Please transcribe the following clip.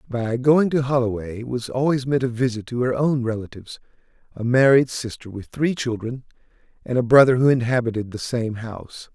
By going to Holloway was always meant a visit to her own relatives, a married sister with 3 children, and a brother who inhabited the same house.